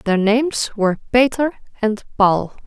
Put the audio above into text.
Their names were Peter and Paul.